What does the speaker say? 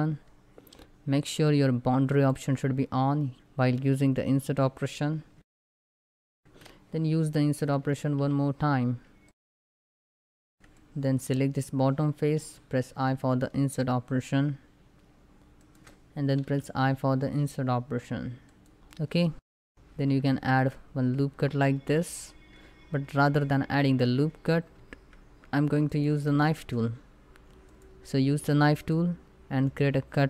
Make sure your boundary option should be on while using the insert operation. Then use the insert operation one more time. Then select this bottom face, press I for the insert operation, and then press I for the insert operation. Okay, then you can add one loop cut like this, but rather than adding the loop cut, I'm going to use the knife tool. So use the knife tool and create a cut